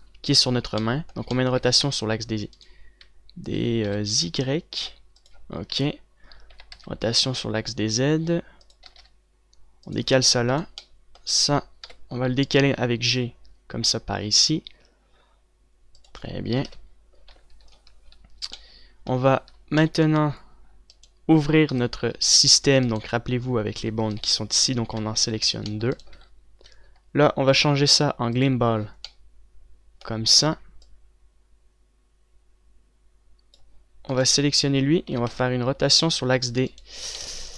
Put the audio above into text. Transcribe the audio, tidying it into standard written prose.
qui est sur notre main. Donc on met une rotation sur l'axe des Y. Ok. Rotation sur l'axe des Z. On décale ça là. Ça, on va le décaler avec G, comme ça par ici. Très bien. On va maintenant ouvrir notre système. Donc rappelez-vous avec les bonds qui sont ici. Donc on en sélectionne 2. Là, on va changer ça en gimbal. Comme ça. On va sélectionner lui et on va faire une rotation sur l'axe des